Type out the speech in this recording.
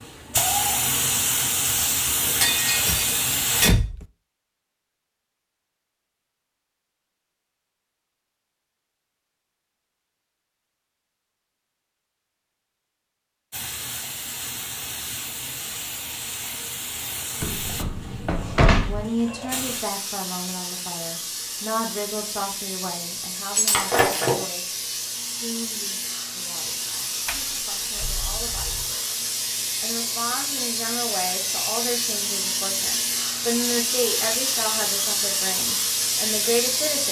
When you turn these back for a moment on the fire, nod, wriggle softly away, and have your mouth away. And respond in a general way to all their changes aforesaid. But in the state, every cell has a separate brain, and the greatest citizen